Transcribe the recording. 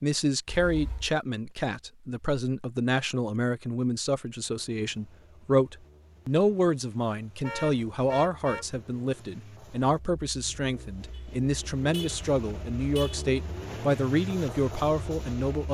Mrs. Carrie Chapman Catt, the president of the National American Women's Suffrage Association, wrote, "No words of mine can tell you how our hearts have been lifted and our purposes strengthened in this tremendous struggle in New York State by the reading of your powerful and noble